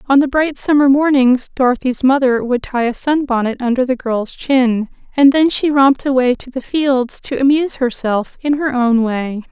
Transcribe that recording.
On the bright summer mornings, Dorothy's mother would tie a sunbonnet under the girl's chin, and then she romped away to the fields to amuse herself in her own way.